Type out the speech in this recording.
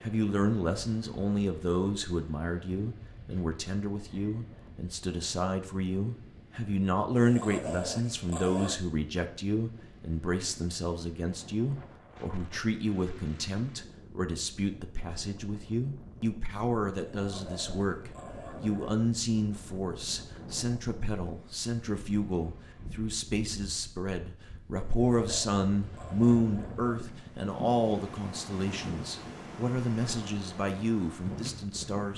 Have you learned lessons only of those who admired you and were tender with you and stood aside for you? Have you not learned great lessons from those who reject you and brace themselves against you, or who treat you with contempt or dispute the passage with you? You power that does this work, you unseen force, centripetal, centrifugal, through spaces spread, rapport of sun, moon, earth, and all the constellations. What are the messages by you from distant stars